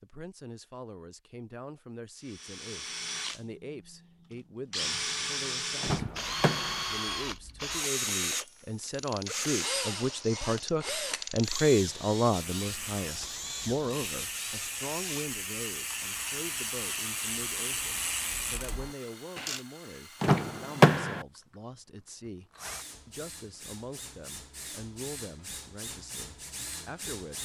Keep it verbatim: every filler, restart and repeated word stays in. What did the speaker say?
The prince and his followers came down from their seats and ate, and the apes ate with them till they were satisfied. Then the apes took away the meat and set on fruit, of which they partook, and praised Allah the Most Highest. Moreover, a strong wind arose and carried the boat into mid-ocean, so that when they awoke in the morning, they found themselves lost at sea. Justice amongst them, and rule them righteously. After which